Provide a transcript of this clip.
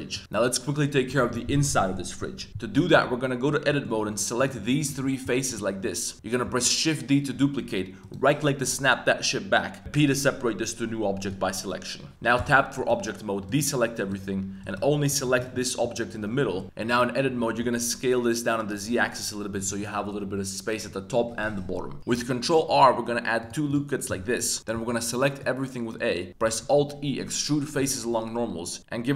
Now let's quickly take care of the inside of this fridge. To do that, we're gonna go to edit mode and select these 3 faces like this. You're gonna press Shift D to duplicate, right click to snap that shit back, P to separate this to new object by selection. Now tap for object mode, deselect everything, and only select this object in the middle. And now in edit mode, you're gonna scale this down on the Z axis a little bit so you have a little bit of space at the top and the bottom. With Control R, we're gonna add 2 loop cuts like this. Then we're gonna select everything with A, press Alt E, extrude faces along normals, and give